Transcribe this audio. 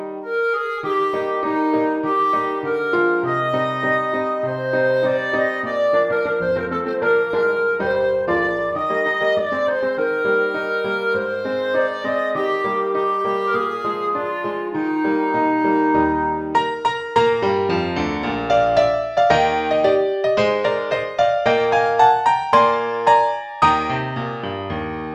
(no speech)